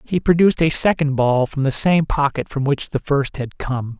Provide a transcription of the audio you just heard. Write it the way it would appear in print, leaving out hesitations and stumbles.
He produced a second ball from the same pocket from which the first had come.